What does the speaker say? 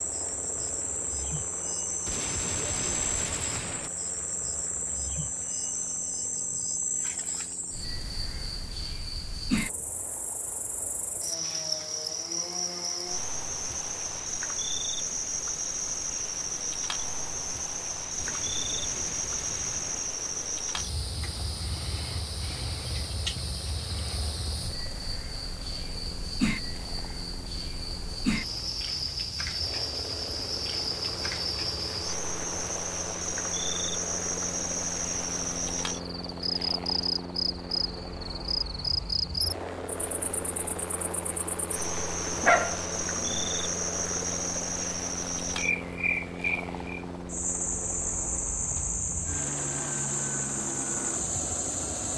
(no speech)